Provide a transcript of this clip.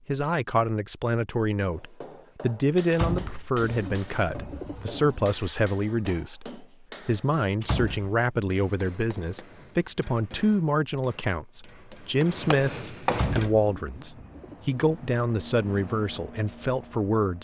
His eye caught an explanatory note. The dividend on the preferred had been cut. The surplus was heavily reduced. His mind, searching rapidly over their business, fixed upon two marginal accounts, Jim Smith's and Waldron's. He gulped down the sudden reversal and felt for words